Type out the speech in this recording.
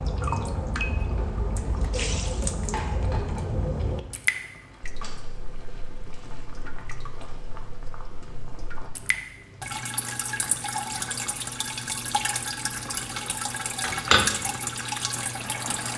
(no speech)